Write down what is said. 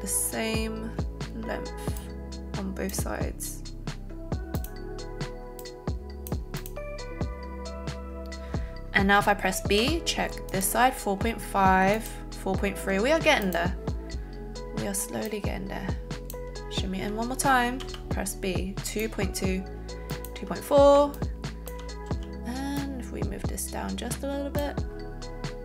the same length on both sides. And now if I press B, check this side, 4.5, 4.3, we are getting there. We are slowly getting there. Shimmy in one more time, press B, 2.2, 2.4, and if we move this down just a little bit,